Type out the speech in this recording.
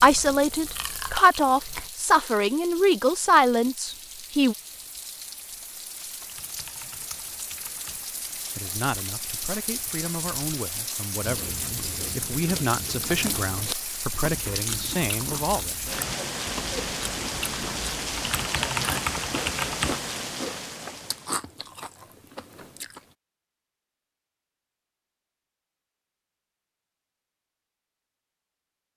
isolated, cut off, suffering in regal silence. It is not enough to predicate freedom of our own will from whatever, if we have not sufficient grounds for predicating the same of all of it.